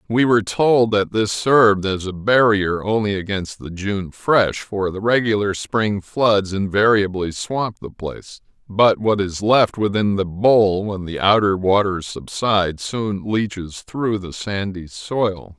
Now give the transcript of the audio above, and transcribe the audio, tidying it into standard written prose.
We were told that this served as a barrier only against the June fresh, for the regular spring floods invariably swamp the place. But what is left within the bowl when the outer waters subside soon leaches through the sandy soil.